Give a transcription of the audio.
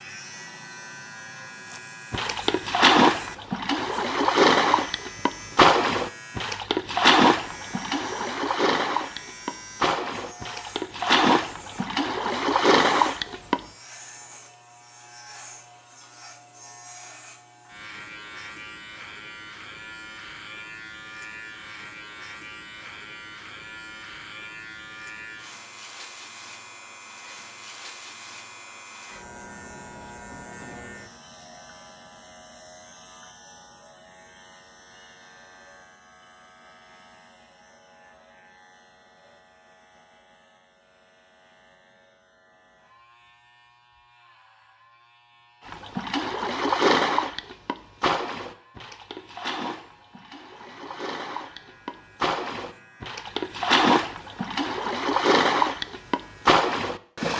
(no speech)